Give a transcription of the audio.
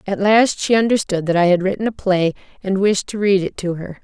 At last she understood that I had written a play and wished to read it to her.